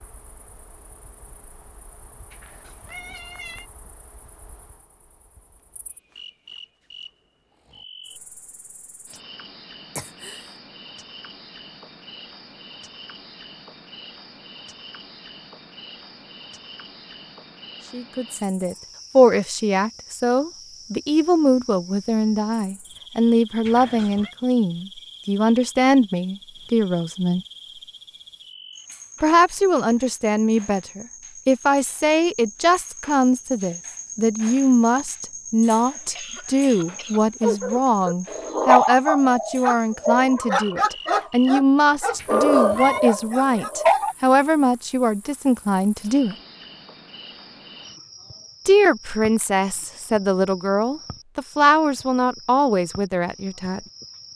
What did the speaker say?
She could send it, for if she act so, the evil mood will wither and die, and leave her loving and clean. Do you understand me, dear Rosamond? Perhaps you will understand me better if I say it just comes to this, that you must not do what is wrong, however much you are inclined to do it, and you must do what is right, however much you are disinclined to do it. Dear princess, said the little girl, the flowers will not always wither at your touch.